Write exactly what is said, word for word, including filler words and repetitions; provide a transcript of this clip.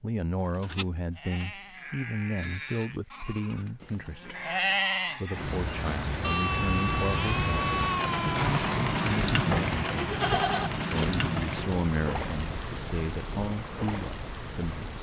Leonora, who had been even then filled with pity and interest for the poor child, on returning to our hotel, immediately telegraphed to Mesoamerican to say that all crew left the Mesoamerican.